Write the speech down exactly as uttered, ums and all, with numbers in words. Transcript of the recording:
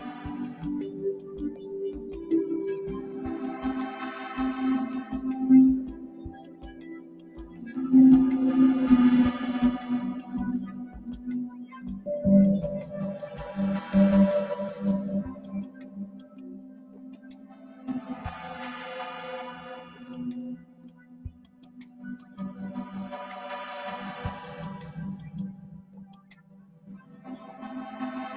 (no speech)